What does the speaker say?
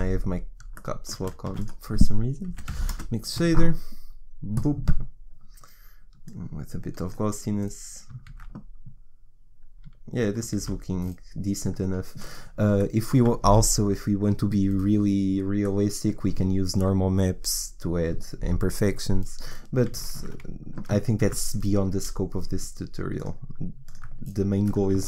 I have my caps lock on for some reason. Mix shader, boop, with a bit of glossiness. Yeah, this is looking decent enough. If we want to be really realistic, we can use normal maps to add imperfections, but I think that's beyond the scope of this tutorial. The main goal is